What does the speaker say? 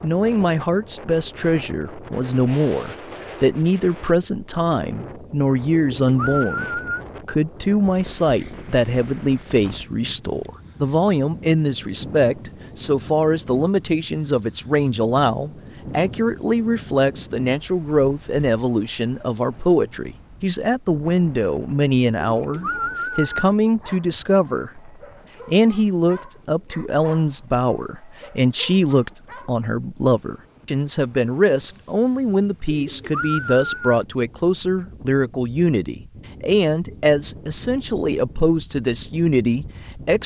knowing my heart's best treasure was no more, that neither present time nor years unborn could to my sight that heavenly face restore. The volume, in this respect, so far as the limitations of its range allow, accurately reflects the natural growth and evolution of our poetry. He's at the window many an hour, his coming to discover, and he looked up to Ellen's bower, and she looked on her lover. Have been risked only when the piece could be thus brought to a closer lyrical unity, and as essentially opposed to this unity,